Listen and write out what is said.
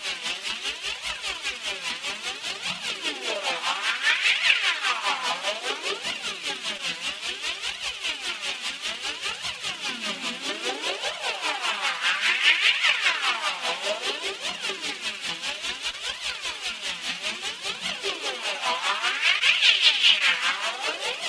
(no speech)